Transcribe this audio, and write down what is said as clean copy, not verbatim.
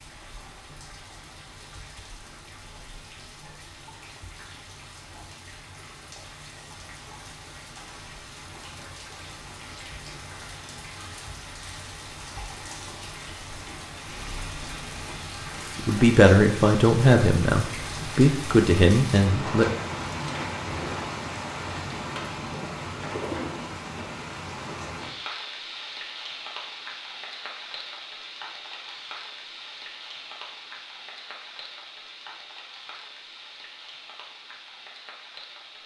It would be better if I don't have him now. Be good to him and let...